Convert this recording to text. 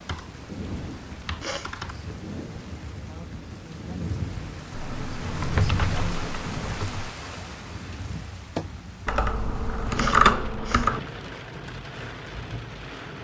(no speech)